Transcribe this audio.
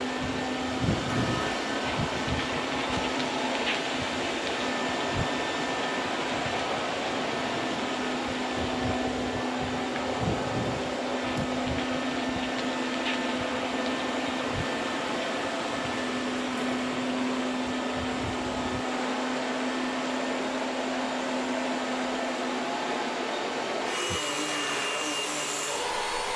(no speech)